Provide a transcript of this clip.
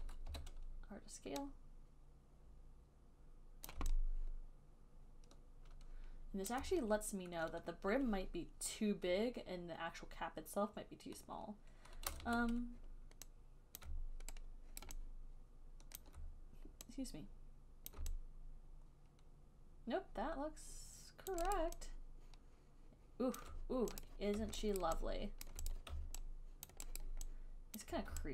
R to scale. And this actually lets me know that the brim might be too big and the actual cap itself might be too small. Excuse me. Nope, that looks correct. Ooh, ooh, isn't she lovely? It's kind of creepy.